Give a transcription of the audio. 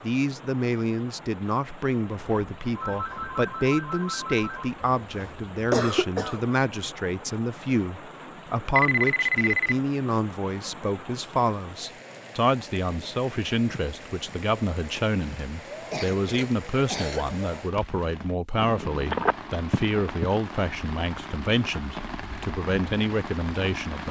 These the Melians did not bring before the people, but bade them state the object of their mission to the magistrates and the few, upon which the Athenian envoy spoke as follows. Besides the unselfish interest which the governor had shown in him, there was even a personal one that would operate more powerfully than fear of the old-fashioned Manx conventions to prevent any recommendation of